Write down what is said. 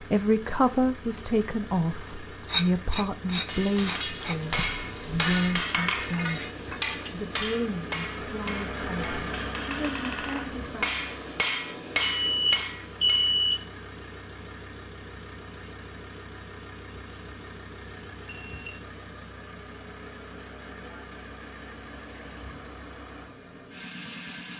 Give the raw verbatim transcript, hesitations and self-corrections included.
Every cover was taken off, and the apartment blazed forth in yellow silk damask, with a brilliant and flowered carpet. And then we hurried back.